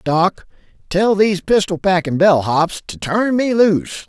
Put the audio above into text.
Doc, tell these pistol-packing bellhops to turn me loose.